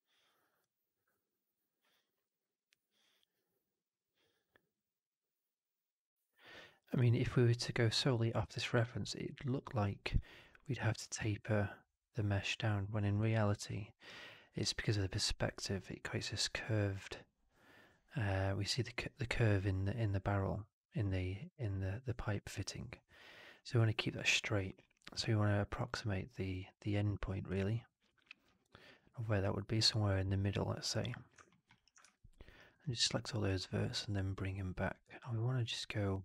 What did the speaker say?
I mean, if we were to go solely off this reference, it'd look like we'd have to taper the mesh down, when in reality it's because of the perspective. It creates this curved. We see the curve in the barrel in the pipe fitting, so we want to keep that straight. So we want to approximate the end point really of where that would be, somewhere in the middle, let's say. And just select all those verts and then bring them back. And we want to just go